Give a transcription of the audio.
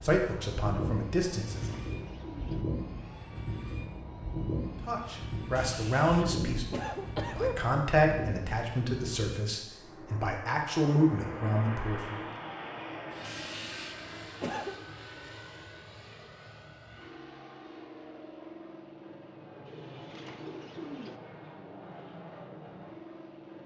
Sight looks upon it from a distance as touch grasps the roundness piecemeal by contact and attachment to the surface and by actual movement around the periphery.